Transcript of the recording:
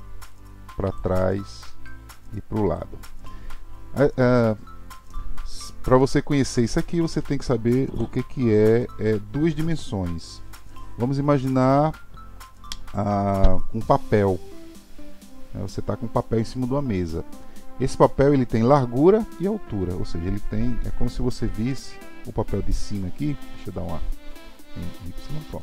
para trás e para o lado. Para você conhecer isso aqui, você tem que saber o que é duas dimensões. Vamos imaginar um papel. Você está com um papel em cima de uma mesa. Esse papel ele tem largura e altura, ou seja, é como se você visse o papel de cima aqui. Deixa eu dar uma em Y, pronto.